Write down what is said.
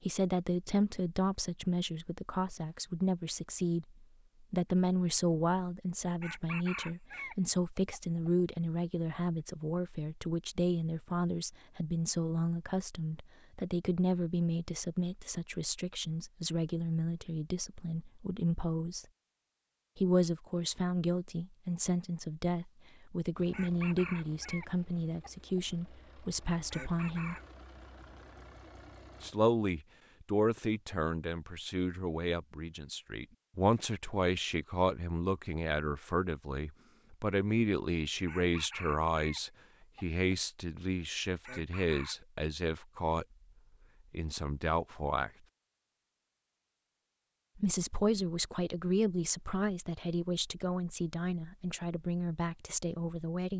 He said that the attempt to adopt such measures with the Cossacks would never succeed, that the men were so wild and savage by nature, and so fixed in the rude and irregular habits of warfare to which they and their fathers had been so long accustomed, that they could never be made to submit to such restrictions as regular military discipline would impose. He was, of course, found guilty, and sentence of death, with a great many indignities to accompany the execution, was passed upon him. Slowly, Dorothy turned and pursued her way up Regent Street. Once or twice she caught him looking at her furtively, but immediately she raised her eyes, he hastily shifted his, as if caught in some doubtful act. Mrs. Poyser was quite agreeably surprised that Hetty wished to go and see Dinah and try to bring her back to stay over the wedding.